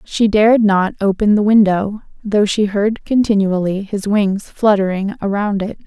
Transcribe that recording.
She dared not open the window, though she heard continually his wings fluttering around it.